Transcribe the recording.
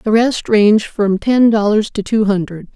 The rest range from $10 to $200.